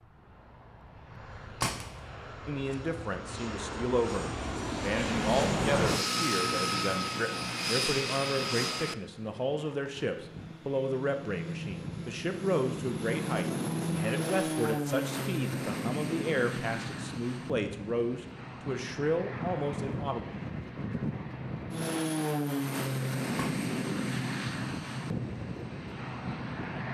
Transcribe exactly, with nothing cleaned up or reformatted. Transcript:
The indifference seemed to steal over him, vanishing altogether the fear that had begun to grip him. They're putting armor of great thickness in the hulls of their ships below the rep ray machine. The ship rose to a great height and headed westward at such speed that the hum of the air past its smooth plates rose to a shrill, almost inaudible.